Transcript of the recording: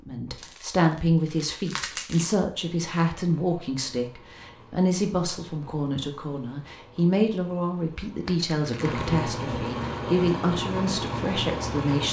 and stamping with his feet in search of his hat and walking stick, and as he bustled from corner to corner, he made Laurent repeat the details of the catastrophe, giving utterance to fresh exclamations